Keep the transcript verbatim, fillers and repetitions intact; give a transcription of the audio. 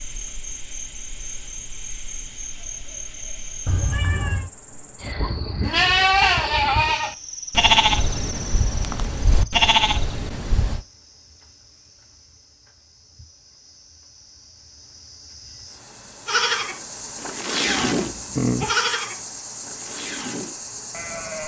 mm